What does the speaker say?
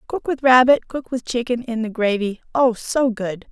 Cook with rabbit, cook with chicken in the gravy. Oh, so good.